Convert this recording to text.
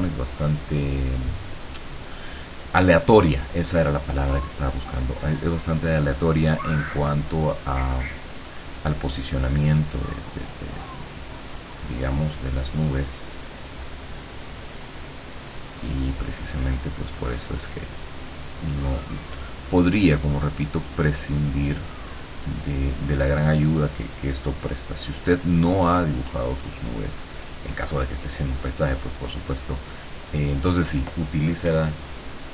Es bastante aleatoria, esa era la palabra que estaba buscando. Es bastante aleatoria en cuanto al posicionamiento digamos, de las nubes, y precisamente pues por eso es que no podría, como repito, prescindir de la gran ayuda que esto presta. Si usted no ha dibujado sus nubes, en caso de que esté haciendo un paisaje, pues por supuesto, entonces sí, utilícelas